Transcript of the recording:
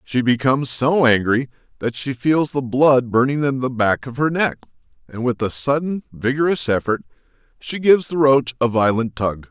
She becomes so angry that she feels the blood burning in the back of her neck, and with a sudden, vigorous effort, she gives the roach a violent tug.